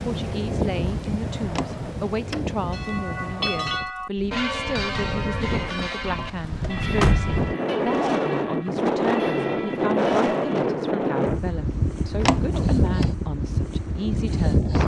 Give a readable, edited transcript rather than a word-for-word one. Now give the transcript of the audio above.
Portuguese lay in the tombs, awaiting trial for more than a year, believing still that he was the victim of the Black Hand conspiracy. That evening, on his return home, he found both the letters from Arabella. So good a man on such easy terms.